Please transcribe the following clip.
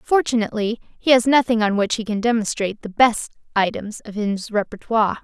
Fortunately, he has nothing on which he can demonstrate the best items of his repertoire.